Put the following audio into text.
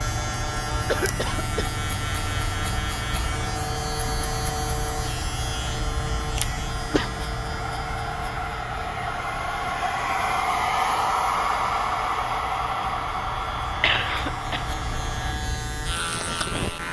(no speech)